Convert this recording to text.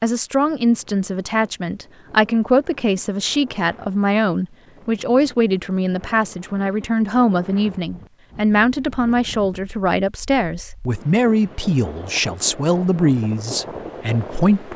As a strong instance of attachment, I can quote the case of a she-cat of my own, which always waited for me in the passage when I returned home of an evening, and mounted upon my shoulder to ride upstairs. With merry peals shall swell the breeze, and point